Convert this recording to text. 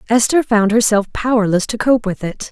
Esther found herself powerless to cope with it.